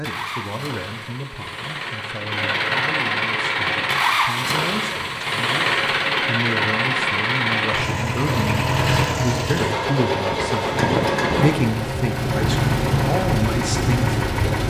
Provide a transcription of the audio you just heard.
That is, the water ran from the pond and fell in the and the water flowing and rushing burden was very cool outside, making me think of ice cream. All nice things.